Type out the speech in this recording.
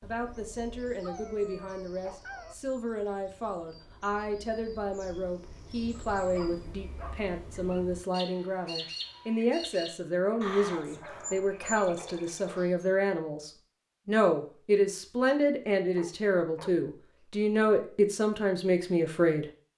About the center and a good way behind the rest, Silver and I followed, I tethered by my rope, he plowing with deep pants among the sliding gravel. In the excess of their own misery, they were callous to the suffering of their animals. No, it is splendid, and it is terrible too. Do you know, it sometimes makes me afraid.